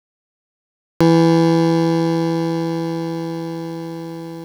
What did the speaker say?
(no speech)